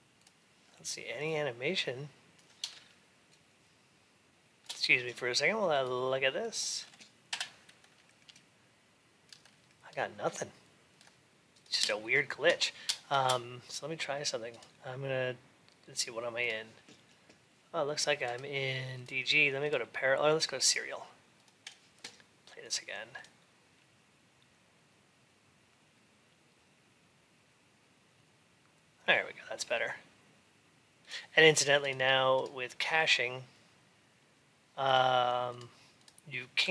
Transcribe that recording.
Let's see, any animation. Excuse me for a second, we'll have a look at this. I got nothing. Just a weird glitch. So let me try something. Let's see, what am I in? Oh, it looks like I'm in DG. Let me go to Parallel. Let's go to Serial. Play this again. There we go, that's better. And incidentally, now with caching, you can't